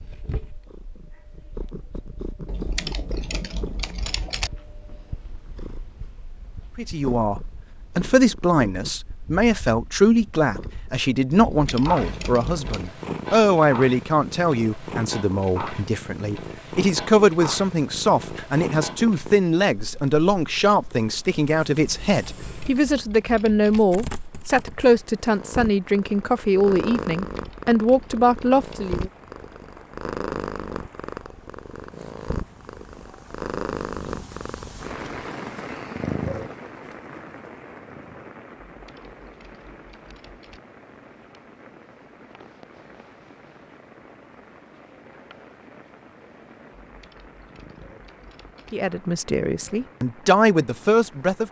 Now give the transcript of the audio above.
Pretty you are. And for this blindness, Maya felt truly glad, as she did not want a mole for a husband. "Oh, I really can't tell you," answered the mole indifferently. "It is covered with something soft, and it has 2 thin legs and a long sharp thing sticking out of its head." He visited the cabin no more, sat close to Tant Sunny drinking coffee all the evening, and walked about loftily. He added mysteriously, "and die with the first breath of